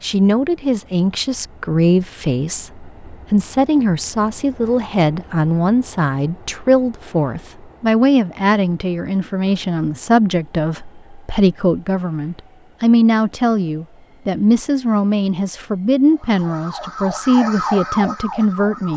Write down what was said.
She noted his anxious, grave face, and setting her saucy little head on one side, trilled forth, by way of adding to your information on the subject of petticoat government, I may now tell you that Mrs. Romayne has forbidden Penrose to proceed with the attempt to convert me.